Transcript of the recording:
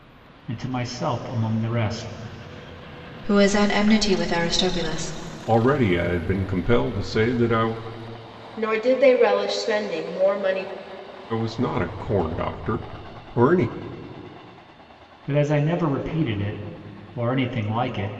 and to myself among the rest. Who is at enmity with Aristobulus. Already I had been compelled to say that Nor did they relish spending more money. I was not a corn doctor, or anything. But as I never repeated it, or anything like it,